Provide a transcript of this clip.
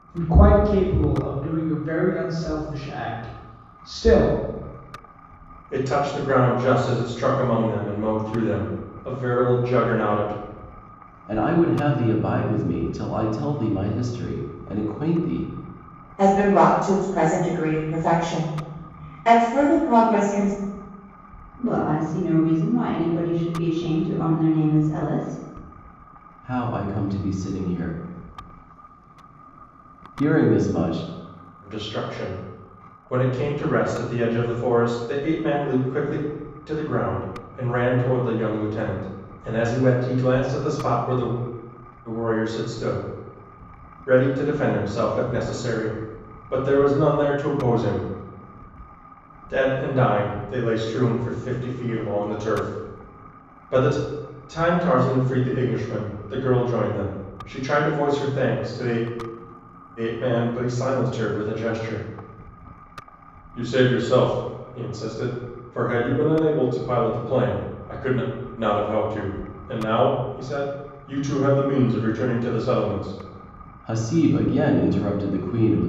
and quite capable of doing a very unselfish act. Still, it touched the ground just as it struck among them and mowed through them, a veritable juggernaut. And I would have thee abide with me till I tell thee my history, and acquaint thee, has been brought to its present degree of perfection, and further progress can... Well, I see no reason why anybody should be ashamed to own their name as Ellis. How I come to be sitting here, hearing this much destruction. When it came to rest at the edge of the forest, the ape-man leaped quickly to the ground and ran toward the young lieutenant. And as he went, he glanced at the spot where the warriors had stood, ready to defend himself if necessary. But there was none there to oppose him. Dead and dying, they lay strewn for 50 feet along the turf. By the time Tarzan freed the Englishman, the girl joined them. She tried to voice her thanks to the ape-man, but he silenced her with a gesture. You saved yourself, he insisted, for had you been unable to pilot the plane, I could not have helped you. And now, he said, you two have the means of returning to the settlements. Hasib again interrupted the queen